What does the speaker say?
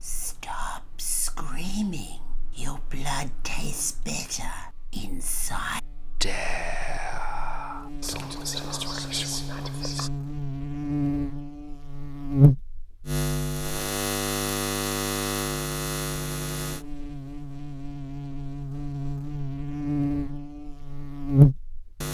Stop screaming. Your blood tastes better inside.